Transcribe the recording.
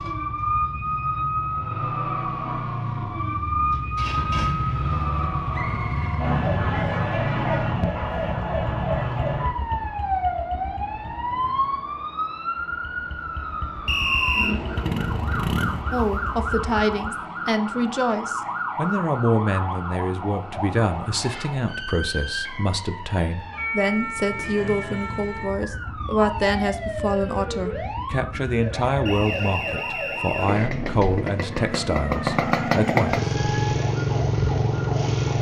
Of the tidings, and rejoice. When there are more men than there is work to be done, a sifting out process must obtain. Then, said Theodulf in a cold voice, what then has befallen Ottar? Capture the entire world market for iron, coal and textiles at once.